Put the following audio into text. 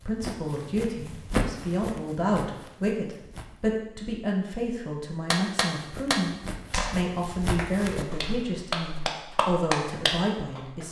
principle of duty is beyond all doubt wicked, but to be unfaithful to my maxim of prudence may often be very advantageous to me, although to abide by it is